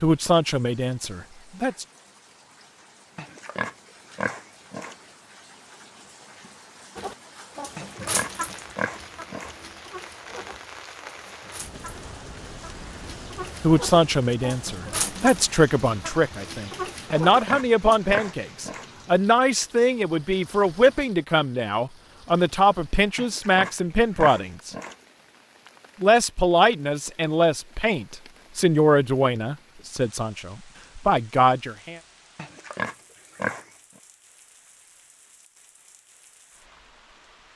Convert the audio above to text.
To which Sancho made answer, "That's..." To which Sancho made answer, "That's trick upon trick, I think, and not honey upon pancakes. A nice thing it would be for a whipping to come now, on the top of pinches, smacks, and pin proddings. Less politeness and less paint, Señora Duena," said Sancho. "By God, your hand..."